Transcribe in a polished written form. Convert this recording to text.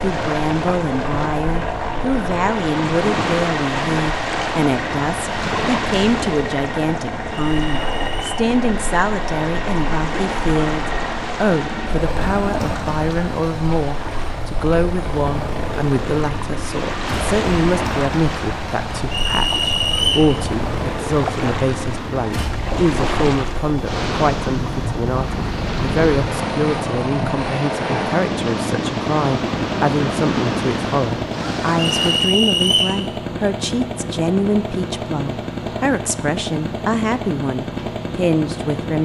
Through bramble and briar, through valley and wooded vale we hid, and at dusk we came to a gigantic pine, standing solitary in a rocky field. Oh, for the power of Byron or of Moore, to glow with one and with the latter sort. It certainly must be admitted that to hatch, or to exult in the basest blank, is a form of conduct quite unbefitting an artist. The very obscurity and incomprehensible character of such a crime, adding something to its horror. Eyes were dreamily bright, her cheeks genuine peach plum, her expression a happy one, tinged with